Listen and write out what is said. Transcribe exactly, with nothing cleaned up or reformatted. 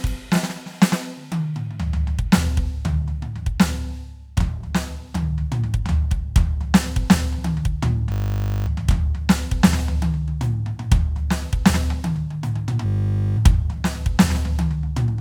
(no speech)